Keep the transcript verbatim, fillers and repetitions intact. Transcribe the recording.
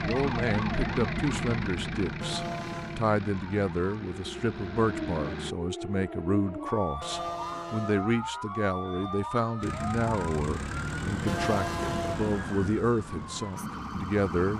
The old man picked up two slender sticks, tied them together with a strip of birch bark so as to make a rude cross. When they reached the gallery, they found it narrower and contracted. Above where the earth had sunk. Together